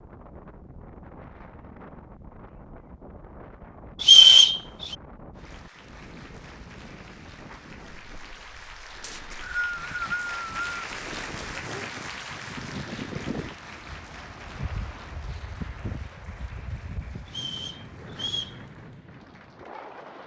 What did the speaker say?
(no speech)